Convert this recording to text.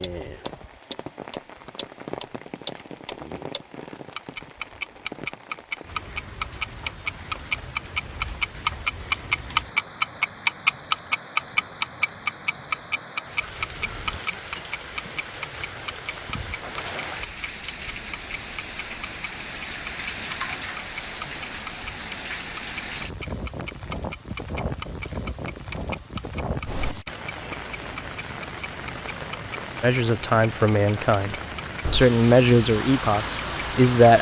Measures of time for mankind. Certain measures or epochs is that